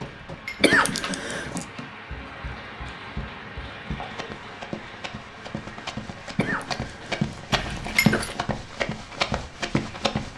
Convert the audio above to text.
(no speech)